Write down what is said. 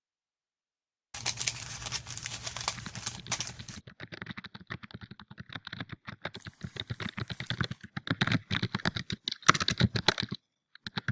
(no speech)